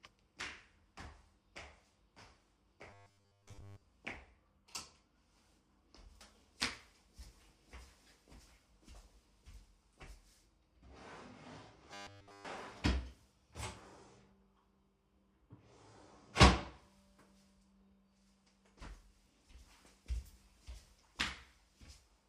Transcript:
(no speech)